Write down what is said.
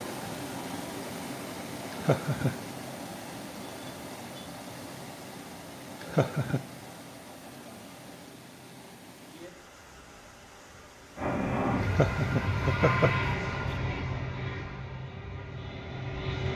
(no speech)